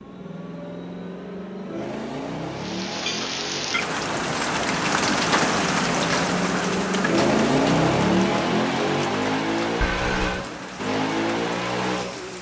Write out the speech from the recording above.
(no speech)